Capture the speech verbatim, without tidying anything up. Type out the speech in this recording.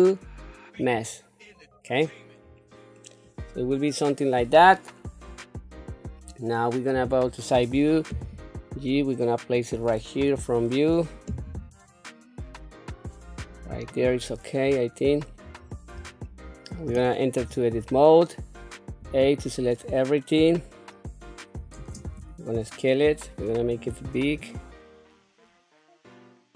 mess. Okay, so it will be something like that. Now we're gonna go to side view. G, we're gonna place it right here from view. Right there is okay, I think. We're gonna enter to edit mode. A to select everything. We're gonna scale it. We're gonna make it big.